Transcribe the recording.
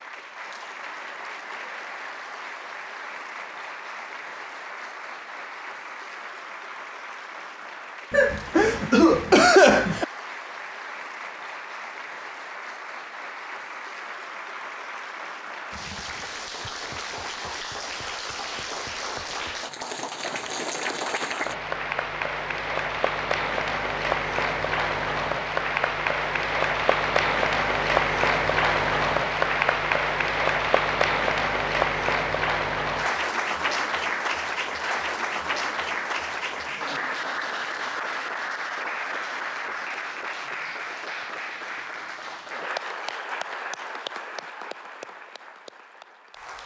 (no speech)